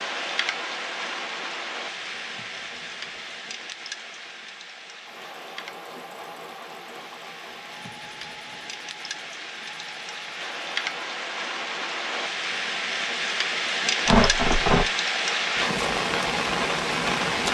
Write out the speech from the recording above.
(no speech)